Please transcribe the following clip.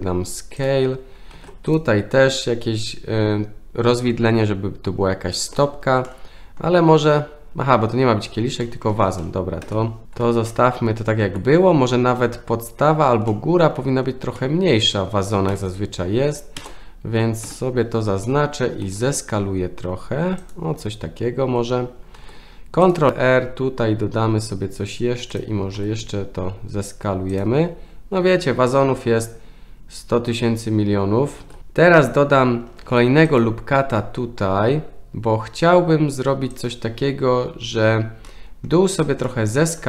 dam scale. Tutaj też jakieś rozwidlenie, żeby tu była jakaś stopka, ale może... Aha, bo to nie ma być kieliszek, tylko wazon. Dobra, to zostawmy to tak jak było. Może nawet podstawa albo góra powinna być trochę mniejsza w wazonach, zazwyczaj jest. Więc sobie to zaznaczę i zeskaluję trochę. O, coś takiego może. Ctrl R, tutaj dodamy sobie coś jeszcze i może jeszcze to zeskalujemy. No wiecie, wazonów jest 100 000 milionów. Teraz dodam kolejnego loopcata tutaj, bo chciałbym zrobić coś takiego, że dół sobie trochę zeskaluję.